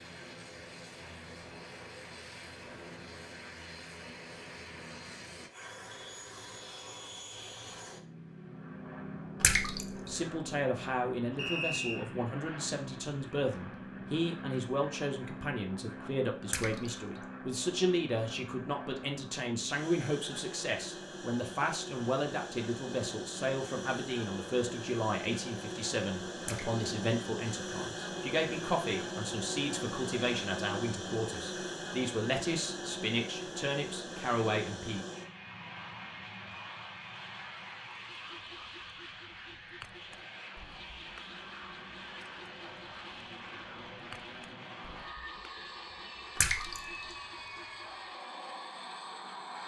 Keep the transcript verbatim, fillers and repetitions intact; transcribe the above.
Simple tale of how, in a little vessel of one hundred seventy tons burthen, he and his well-chosen companions have cleared up this great mystery. With such a leader, she could not but entertain sanguine hopes of success when the fast and well-adapted little vessel sailed from Aberdeen on the first of July eighteen fifty-seven upon this eventful enterprise. She gave me coffee and some seeds for cultivation at our winter quarters. These were lettuce, spinach, turnips, caraway and peas.